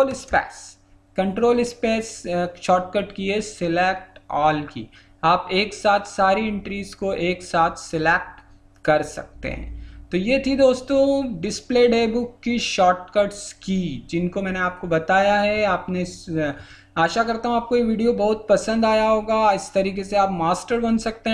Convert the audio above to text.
Control space shortcut की है select all की। आप एक साथ सारी एंट्रीज को एक साथ सिलेक्ट कर सकते हैं। तो ये थी दोस्तों डिस्प्ले डे बुक की शॉर्टकट्स की, जिनको मैंने आपको बताया है। आपने आशा करता हूँ आपको ये वीडियो बहुत पसंद आया होगा। इस तरीके से आप मास्टर बन सकते हैं